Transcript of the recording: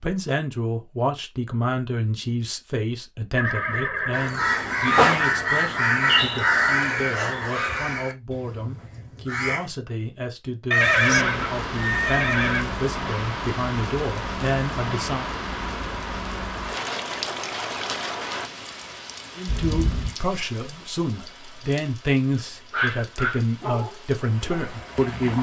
Prince Andrew watched the commander-in-chief's face attentively, and the only expression he could see there was one of boredom, curiosity as to the meaning of the feminine whisper behind the door and at the side. Into Prussia sooner, then things would have taken a different turn.